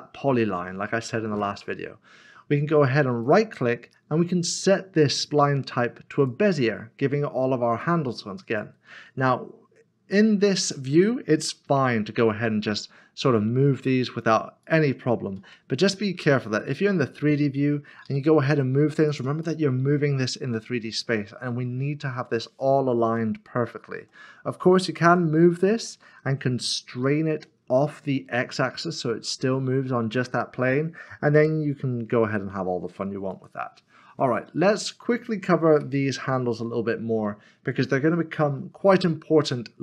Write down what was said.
polyline, like I said in the last video. We can go ahead and right click and we can set this spline type to a Bezier, giving it all of our handles once again. Now, in this view, it's fine to go ahead and just sort of move these without any problem. But just be careful that if you're in the 3D view and you go ahead and move things, remember that you're moving this in the 3D space and we need to have this all aligned perfectly. Of course, you can move this and constrain it off the x-axis so it still moves on just that plane, and then you can go ahead and have all the fun you want with that. Alright, let's quickly cover these handles a little bit more because they're going to become quite important